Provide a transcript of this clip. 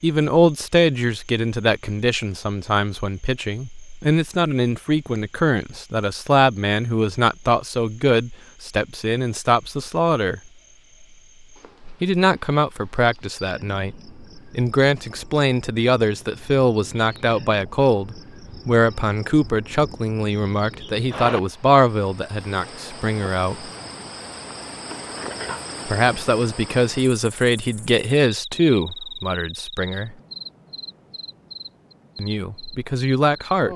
Even old stagers get into that condition sometimes when pitching, and it's not an infrequent occurrence that a slab man who is not thought so good steps in and stops the slaughter. He did not come out for practice that night, and Grant explained to the others that Phil was knocked out by a cold, whereupon Cooper chucklingly remarked that he thought it was Barville that had knocked Springer out. Perhaps that was because he was afraid he'd get his, too, muttered Springer. And you, because you lack heart.